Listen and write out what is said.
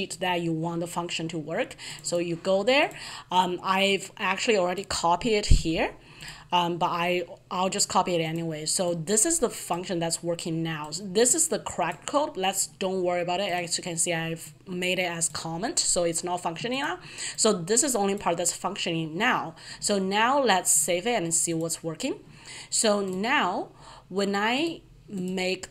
that you want the function to work. So you go there. I've actually already copied it here, but I'll just copy it anyway. So this is the function that's working now. This is the correct code. Don't worry about it. As you can see, I've made it as comment, so it's not functioning now. So this is the only part that's functioning now. So now let's save it and see what's working. So now when I make